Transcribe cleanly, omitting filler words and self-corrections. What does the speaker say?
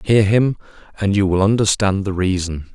Hear him, and you will understand the reason.